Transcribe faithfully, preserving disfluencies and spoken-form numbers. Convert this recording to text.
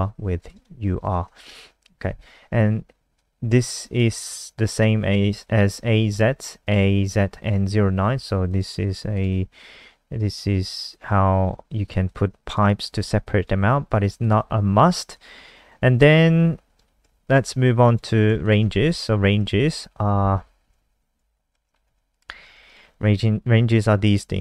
with U R. Okay, and this is the same as as A Z, A Z and zero nine. So this is a this is how you can put pipes to separate them out, but it's not a must. And then let's move on to ranges. So ranges are ranges are these things.